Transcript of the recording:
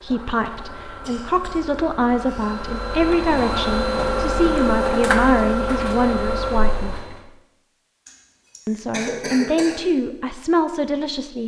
he piped, and cocked his little eyes about in every direction to see who might be admiring his wondrous whiteness. And then too, I smell so deliciously.